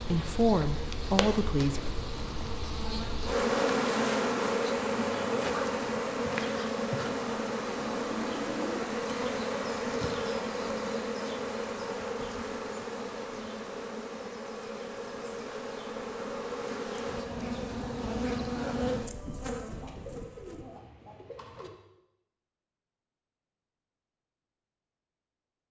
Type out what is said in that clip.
Inform all the police.